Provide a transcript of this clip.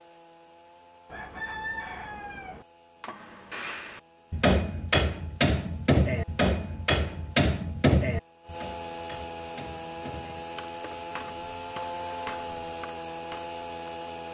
(no speech)